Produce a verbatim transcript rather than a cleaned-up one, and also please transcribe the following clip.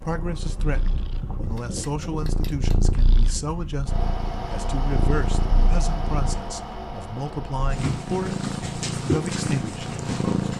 Progress is threatened unless social institutions can be so adjusted as to reverse the present process of multiplying forests, of extinguishing the most